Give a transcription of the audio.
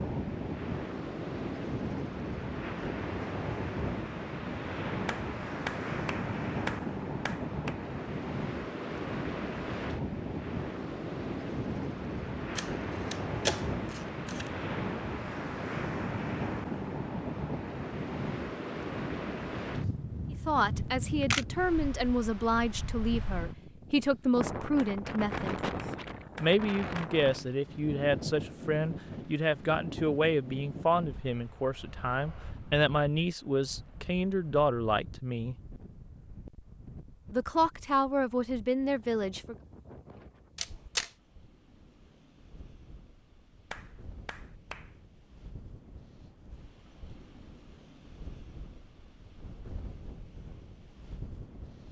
He thought, as he had determined and was obliged to leave her, he took the most prudent method. Maybe you can guess that if you'd had such a friend, you'd have gotten to a way of being fond of him in course of time, and that my niece was kinder daughter-like to me. The clock tower of what had been their village forgot.